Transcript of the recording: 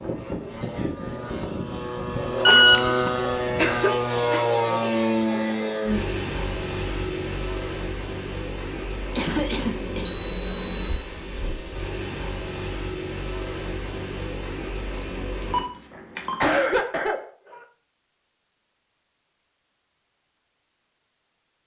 (no speech)